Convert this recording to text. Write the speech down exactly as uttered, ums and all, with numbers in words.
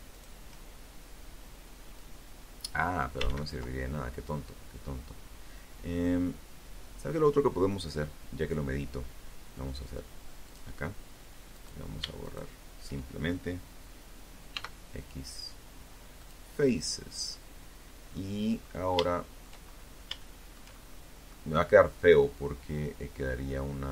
Ah, pero no me serviría de nada. Qué tonto, qué tonto. Eh, ¿Sabes qué? Lo otro que podemos hacer, ya que lo medito, vamos a hacer acá. Vamos a borrar simplemente X faces. Y ahora me va a quedar feo porque quedaría una